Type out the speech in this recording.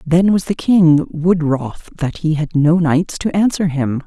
Then was the king wood wroth that he had no knights to answer him.